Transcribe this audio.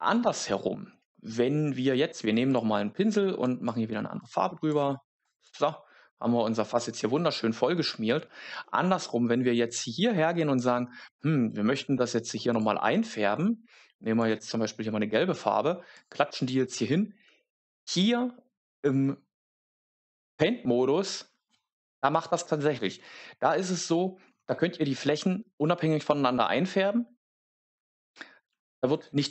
Andersherum, wenn wir nehmen noch mal einen Pinsel und machen hier wieder eine andere Farbe drüber. So, haben wir unser Fass jetzt hier wunderschön vollgeschmiert. Andersrum, wenn wir jetzt hier hergehen und sagen, wir möchten das jetzt hier nochmal einfärben, nehmen wir jetzt zum Beispiel hier mal eine gelbe Farbe, klatschen die jetzt hier hin. Hier im Paint-Modus, da macht das tatsächlich. Da ist es so, da könnt ihr die Flächen unabhängig voneinander einfärben. Da wird nicht